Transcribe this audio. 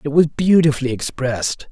It was beautifully expressed.